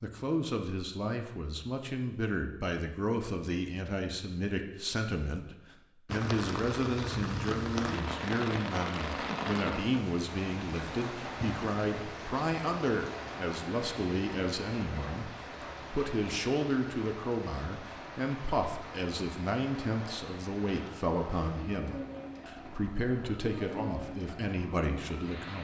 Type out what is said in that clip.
The close of his life was much embittered by the growth of the anti-Semitic sentiment, and his residence in Germany was merely nominal. When a beam was being lifted, he cried, "Pry under!" as lustily as anyone, put his shoulder to the crowbar, and puffed as if 9/10 of the weight fell upon him, prepared to take it off if anybody should look out.